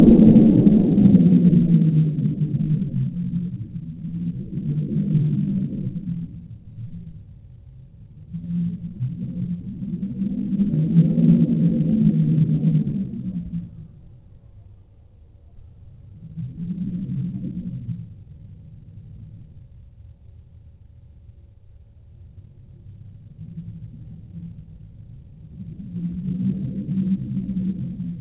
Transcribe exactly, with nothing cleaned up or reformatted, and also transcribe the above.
(no speech)